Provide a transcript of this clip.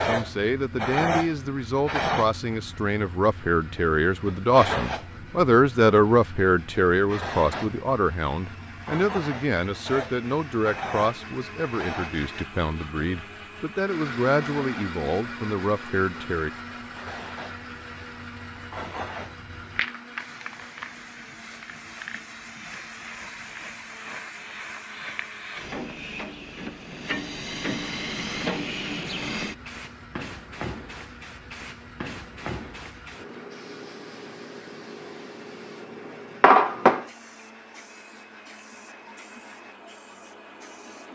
Some say that the Dandy is the result of crossing a strain of rough-haired terriers with the Dachshund, others that a rough-haired terrier was crossed with the Otterhound, and others again assert that no direct cross was ever introduced to found the breed, but that it was gradually evolved from the rough-haired terrier.